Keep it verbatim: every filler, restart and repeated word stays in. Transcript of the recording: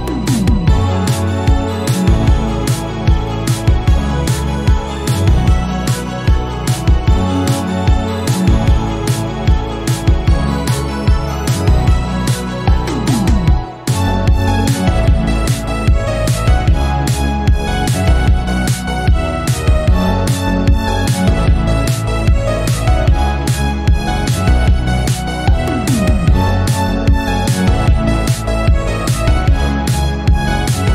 (no speech)